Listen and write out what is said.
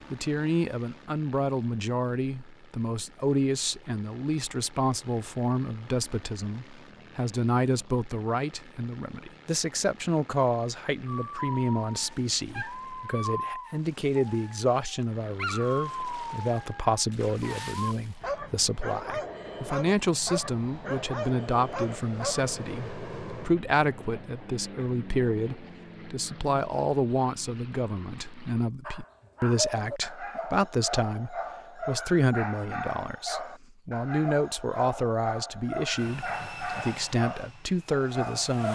The tyranny of an unbridled majority, the most odious and the least responsible form of despotism, has denied us both the right and the remedy. This exceptional cause heightened the premium on specie because it indicated the exhaustion of our reserve without the possibility of renewing the supply. The financial system, which had been adopted from necessity, proved adequate at this early period to supply all the wants of the government and of the people. For this act, about this time, was $300 million, while new notes were authorized to be issued to the extent of 2/3 of the sum